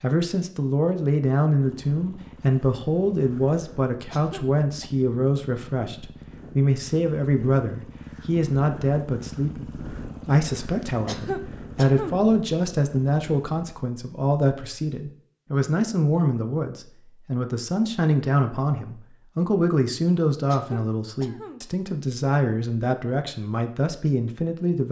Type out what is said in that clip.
ever since the Lord lay down in the tomb, and behold, it was but a couch whence he arose refreshed, we may say of every brother, he is not dead but sleeping. I suspect, however, that it followed just as the natural consequence of all that preceded. It was nice and warm in the woods, and with the sun shining down upon him, Uncle Wiggily soon dozed off in a little sleep. Instinctive desires in that direction might thus be infinitely developed.